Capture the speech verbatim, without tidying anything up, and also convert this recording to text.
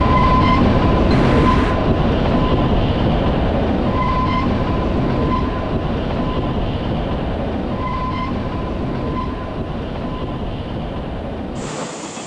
(no speech)